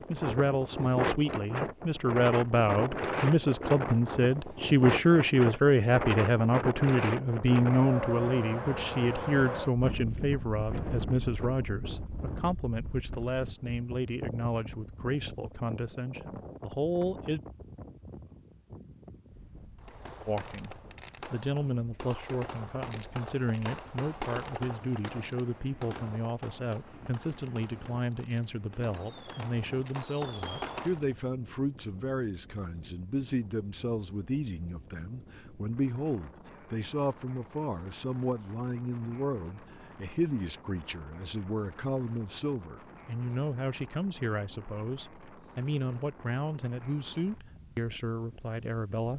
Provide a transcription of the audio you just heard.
Mrs. Rattle smiled sweetly. Mr. Rattle bowed, and Mrs. Clubman said she was sure she was very happy to have an opportunity of being known to a lady which she adhered so much in favor of as Mrs. Rogers, a compliment which the last-named lady acknowledged with graceful condescension. The whole is walking. The gentleman in the plush shorts and cottons, considering it no part of his duty to show the people from the office out, consistently declined to answer the bell, and they showed themselves out. Here they found fruits of various kinds, and busied themselves with eating of them, when behold, they saw from afar, somewhat lying in the road, a hideous creature, as it were a column of silver. And you know how she comes here, I suppose? I mean, on what grounds and at whose suit? Dear sir, replied Arabella,